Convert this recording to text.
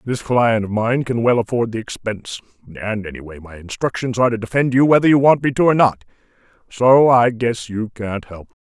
This client of mine can well afford the expense, and anyway, my instructions are to defend you whether you want me to or not. So I guess you can't help